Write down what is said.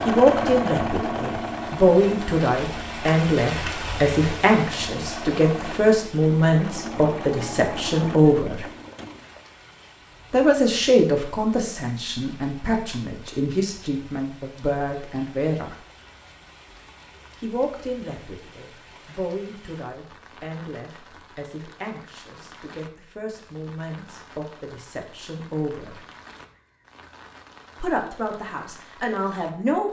He walked in rapidly, bowing to right and left as if anxious to get the first movements of the reception over. There was a shade of condescension and patronage in his treatment of Berg and Vera. He walked in rapidly, bowing to right and left as if anxious to get the first movements of the reception over. Put up throughout the house, and I'll have no